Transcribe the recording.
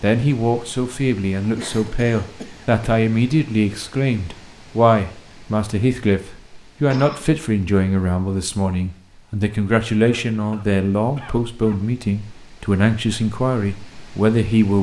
Then he walked so feebly and looked so pale that I immediately exclaimed, "Why, Master Heathcliff, you are not fit for enjoying a ramble this morning," and the congratulation on their long postponed meeting to an anxious inquiry whether he were